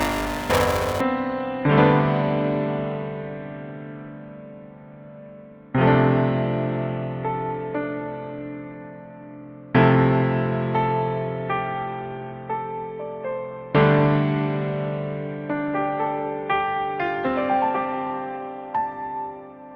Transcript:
(no speech)